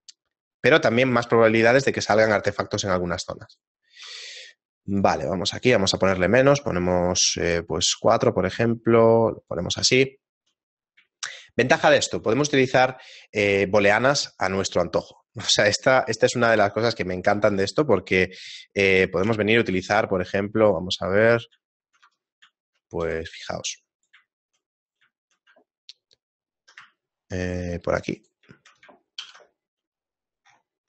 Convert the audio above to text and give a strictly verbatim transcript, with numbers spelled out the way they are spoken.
pero también más probabilidades de que salgan artefactos en algunas zonas. Vale, vamos aquí, vamos a ponerle menos, ponemos eh, pues cuatro, por ejemplo, lo ponemos así. Ventaja de esto, podemos utilizar eh, booleanas a nuestro antojo. O sea, esta, esta es una de las cosas que me encantan de esto porque eh, podemos venir a utilizar, por ejemplo, vamos a ver, pues fijaos, eh, por aquí.